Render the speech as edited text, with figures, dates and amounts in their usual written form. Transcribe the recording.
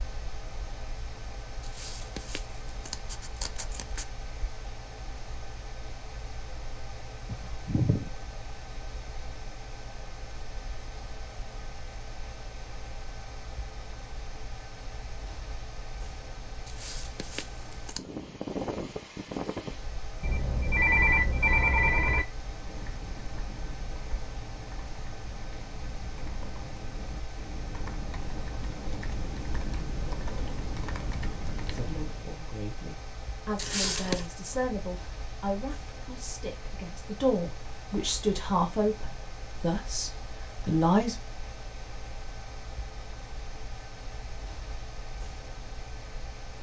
said Lord Fawn gravely. As came barely discernible a rap of a stick against the door, which stood half open. Thus the lies